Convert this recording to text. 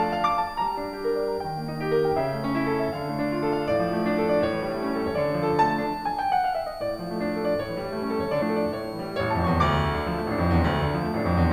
(no speech)